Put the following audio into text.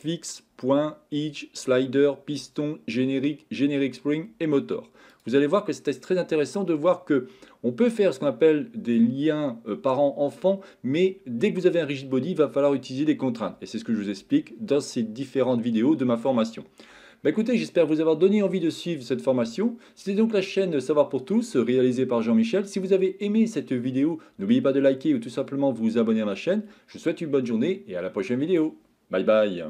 fix.each, slider, piston, générique, generic spring et motor. Vous allez voir que c'est très intéressant de voir que on peut faire ce qu'on appelle des liens parents-enfants, mais dès que vous avez un rigid body, il va falloir utiliser des contraintes. Et c'est ce que je vous explique dans ces différentes vidéos de ma formation. Écoutez, j'espère vous avoir donné envie de suivre cette formation. C'était donc la chaîne Savoir pour tous, réalisée par Jean-Michel. Si vous avez aimé cette vidéo, n'oubliez pas de liker ou tout simplement vous abonner à ma chaîne. Je vous souhaite une bonne journée et à la prochaine vidéo. Bye bye.